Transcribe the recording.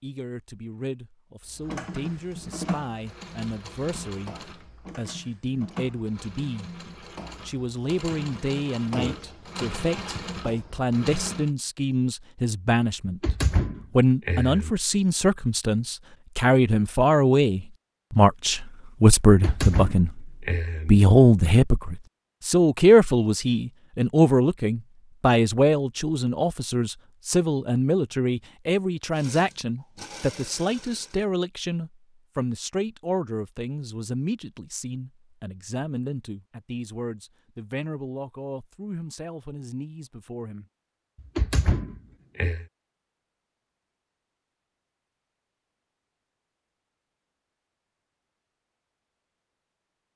eager to be rid of so dangerous a spy and adversary as she deemed Edwin to be. She was labouring day and night to effect by clandestine schemes his banishment, when an unforeseen circumstance carried him far away. March whispered to Buchan, "Behold the hypocrite." So careful was he in overlooking, by his well-chosen officers, civil and military, every transaction, that the slightest dereliction from the straight order of things was immediately seen and examined into. At these words, the venerable Loch Awe threw himself on his knees before him.